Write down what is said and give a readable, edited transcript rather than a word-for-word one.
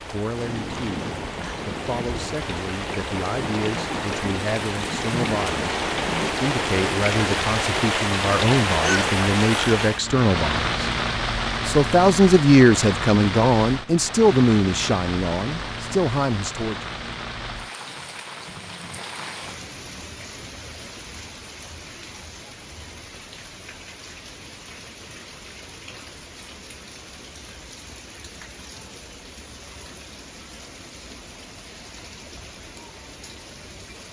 Corollary 2. It follows secondly that the ideas which we have in external bodies indicate rather the constitution of our own bodies than the nature of external bodies. So thousands of years have come and gone, and still the moon is shining on. Still Heim has tortured.